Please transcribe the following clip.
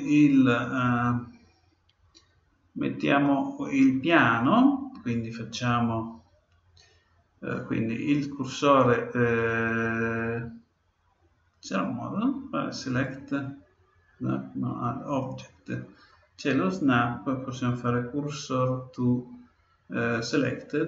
mettiamo il piano, quindi facciamo quindi il cursore, c'era un modo, select object, c'è lo snap, possiamo fare cursor to selected,